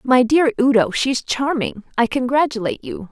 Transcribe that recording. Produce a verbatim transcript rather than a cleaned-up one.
My dear Udo, she's charming. I congratulate you.